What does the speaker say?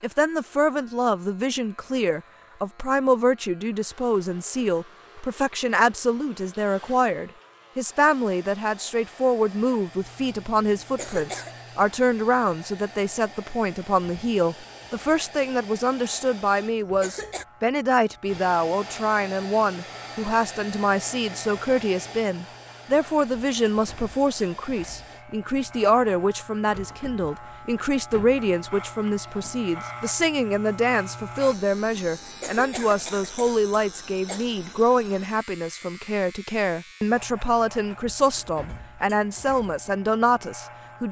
If then the fervent love, the vision clear, Of primal virtue do dispose and seal Perfection absolute as there acquired, His family that had straightforward moved With feet upon his footprints, are turned round So that they set the point upon the heel. The first thing that was understood by me Was, benedight be thou, O trine and one, Who hast unto my seed so courteous been. Therefore the vision must perforce increase the ardour which from that is kindled, increase the radiance which from this proceeds. The singing and the dance fulfilled their measure, and unto us those holy lights gave meed, growing in happiness from care to care. Metropolitan Chrysostom, and Anselmus, and Donatus, who